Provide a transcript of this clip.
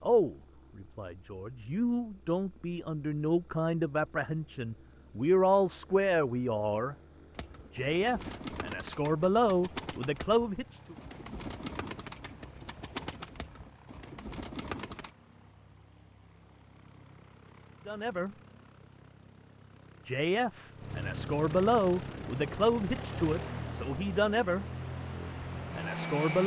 "Oh," replied George, "you don't be under no kind of apprehension. We're all square, we are. J.F. and a score below, with a clove hitched to it." "Done ever. J.F. and a score below, with a clove hitched to it, so he done ever. And a score below."